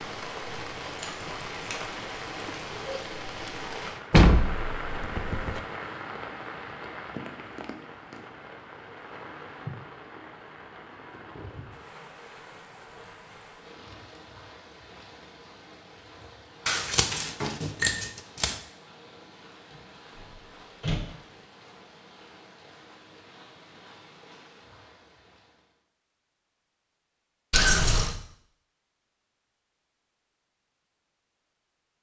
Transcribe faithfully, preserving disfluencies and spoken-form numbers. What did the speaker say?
(no speech)